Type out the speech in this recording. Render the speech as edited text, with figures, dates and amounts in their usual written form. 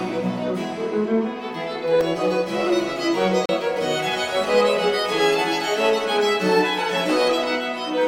(no speech)